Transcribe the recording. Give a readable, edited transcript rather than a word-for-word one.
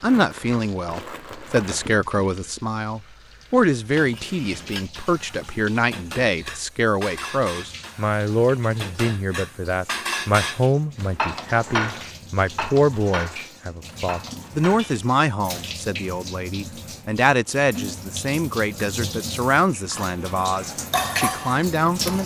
"I'm not feeling well," said the Scarecrow with a smile, "for it is very tedious being perched up here night and day to scare away crows." "My lord might have been here but for that. My home might be happy. My poor boy have a father." "The north is my home," said the old lady, "and at its edge is the same great desert that surrounds this land of Oz." She climbed down from the